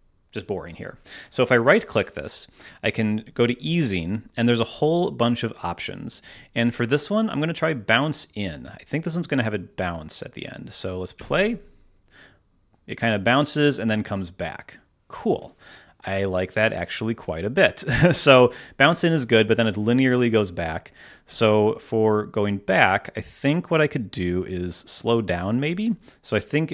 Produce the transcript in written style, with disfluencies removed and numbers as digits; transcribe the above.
just boring here. So if I right click this, I can go to easing and there's a whole bunch of options. And for this one, I'm going to try bounce in. I think this one's going to have a bounce at the end. So let's play. It kind of bounces and then comes back. Cool. I like that actually quite a bit. So bounce in is good, but then it linearly goes back. So for going back, I think what I could do is slow down maybe. So I think